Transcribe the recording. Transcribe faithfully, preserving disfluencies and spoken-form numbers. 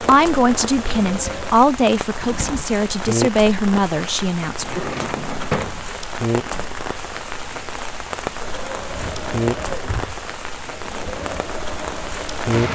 I'm going to do penance all day for coaxing Sarah to disobey her mother, she announced.